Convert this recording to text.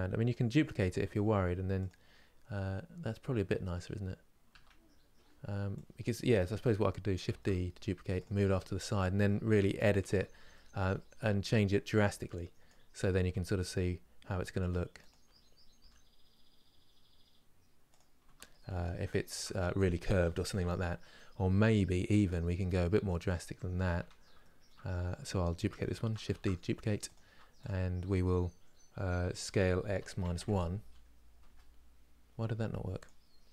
I mean, you can duplicate it if you're worried, and then that's probably a bit nicer, isn't it? Because yes, I suppose what I could do is Shift D to duplicate, move it off to the side, and then really edit it and change it drastically, so then you can sort of see how it's going to look if it's really curved or something like that. Or maybe even we can go a bit more drastic than that. So I'll duplicate this one, Shift D duplicate, and we will scale X -1. Why did that not work?